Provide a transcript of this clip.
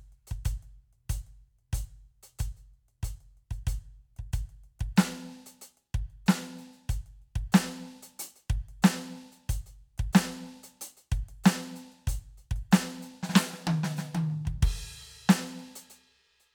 (no speech)